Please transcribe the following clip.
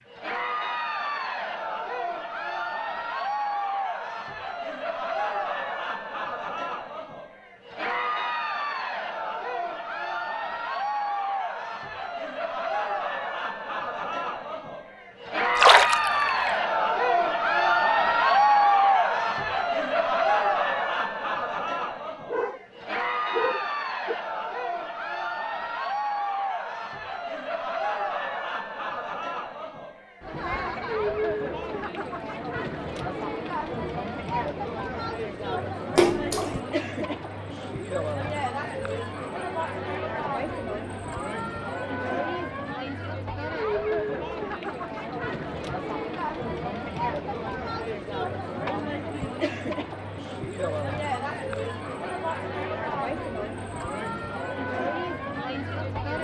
(no speech)